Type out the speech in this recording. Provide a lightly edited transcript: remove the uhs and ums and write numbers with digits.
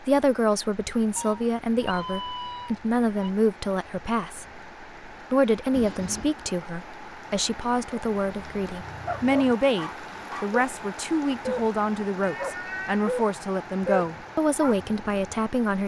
The other girls were between Sylvia and the arbor, and none of them moved to let her pass. Nor did any of them speak to her, as she paused with a word of greeting. Many obeyed. The rest were too weak to hold on to the ropes, and were forced to let them go. She was awakened by a tapping on her